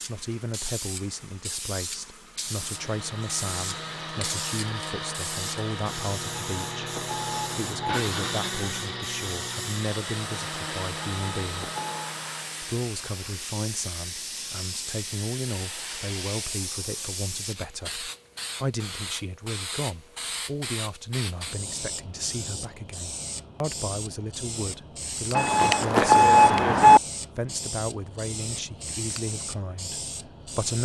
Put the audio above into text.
Not even a pebble recently displaced, not a trace on the sand, not a human footstep on all that part of the beach. It was clear that that portion of the shore had never been visited by a human being. The floor was covered with fine sand, and, taking all in all, they were well pleased with it for want of a better. I didn't think she had really gone. All the afternoon I've been expecting to see her back again. Hard by was a little wood, the fenced about with railings she could easily have climbed. But